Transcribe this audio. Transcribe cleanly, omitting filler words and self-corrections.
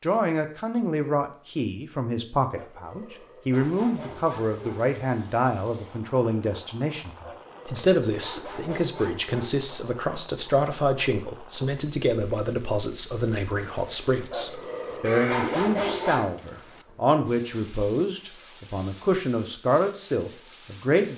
Drawing a cunningly wrought key from his pocket pouch, he removed the cover of the right-hand dial of the controlling destination pad. Instead of this, the Inca's bridge consists of a crust of stratified shingle cemented together by the deposits of the neighbouring hot springs. Bearing a huge salver, on which reposed, upon a cushion of scarlet silk, a great